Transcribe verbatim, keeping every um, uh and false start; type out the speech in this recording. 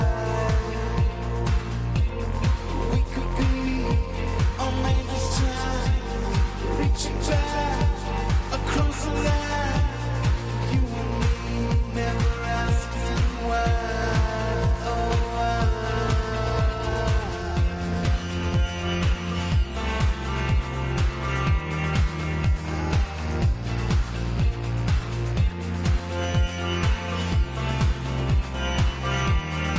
(no speech)